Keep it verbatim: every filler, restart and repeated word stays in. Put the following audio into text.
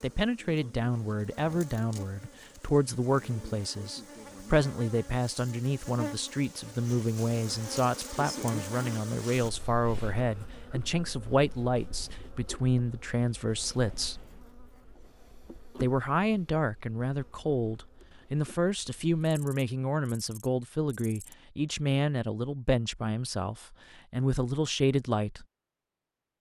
They penetrated downward, ever downward, towards the working places. Presently they passed underneath one of the streets of the moving ways and saw its platforms running on their rails far overhead, and chinks of white lights between the transverse slits. They were high and dark and rather cold. In the first, a few men were making ornaments of gold filigree, each man at a little bench by himself, and with a little shaded light.